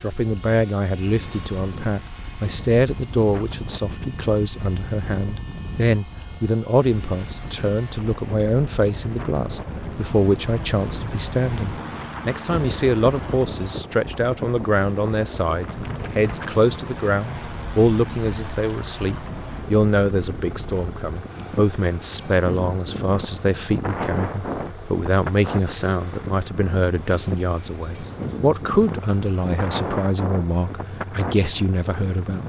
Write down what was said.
Dropping the bag I had lifted to unpack, I stared at the door which had softly closed under her hand. Then, with an odd impulse, turned to look at my own face in the glass, before which I chanced to be standing. Next time you see a lot of horses stretched out on the ground on their sides, heads close to the ground, all looking as if they were asleep, you'll know there's a big storm coming. Both men sped along as fast as their feet would carry them, but without making a sound that might have been heard a dozen yards away. What could underlie her surprising remark, "I guess you never heard about